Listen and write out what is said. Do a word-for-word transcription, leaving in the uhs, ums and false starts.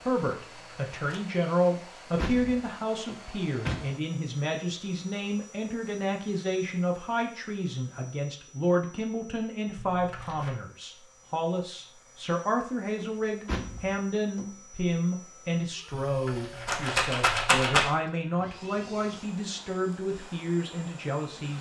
Herbert, Attorney General, appeared in the House of Peers and in His Majesty's name entered an accusation of high treason against Lord Kimbolton and five commoners, Hollis, Sir Arthur Hazelrig, Hampden, Pym, and Strode. Yourself, whether I may not likewise be disturbed with fears and jealousies